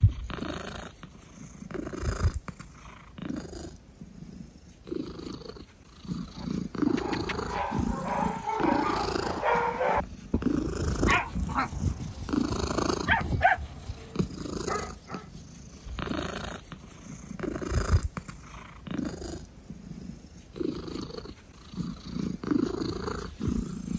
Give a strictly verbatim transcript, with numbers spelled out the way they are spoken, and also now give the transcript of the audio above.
(no speech)